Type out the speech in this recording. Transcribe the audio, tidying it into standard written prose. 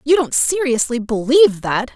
You don't seriously believe that?